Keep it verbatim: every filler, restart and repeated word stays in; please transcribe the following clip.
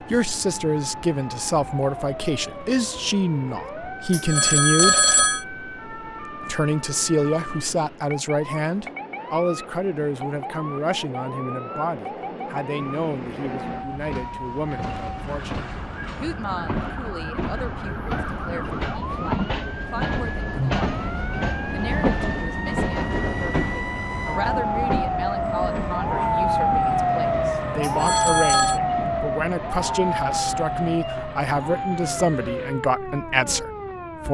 Your sister is given to self-mortification, is she not? He continued, turning to Celia, who sat at his right hand. All his creditors would have come rushing on him in a body, had they known that he was united to a woman without fortune. Gutmann, Cooley, and other pupils declared for the E-flat. Kleinworth and Kuhlmann. The narrative too was missing after the birthday, a rather moody and melancholic pondering usurping its place. They want arranging, but when a question has struck me, I have written to somebody and got an answer.